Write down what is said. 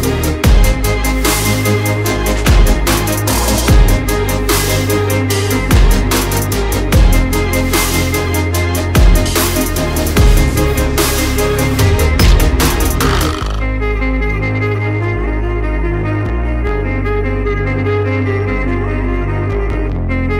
(no speech)